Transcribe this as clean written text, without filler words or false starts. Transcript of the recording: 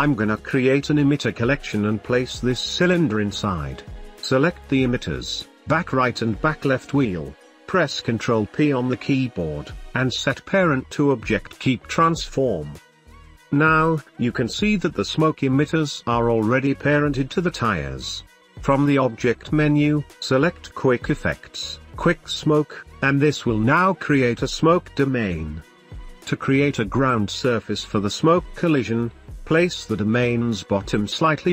I'm gonna create an emitter collection and place this cylinder inside. Select the emitters, back right and back left wheel, press Ctrl P on the keyboard, and set parent to object keep transform. Now, you can see that the smoke emitters are already parented to the tires. From the object menu, select Quick Effects, Quick Smoke, and this will now create a smoke domain. To create a ground surface for the smoke collision, place the domain's bottom slightly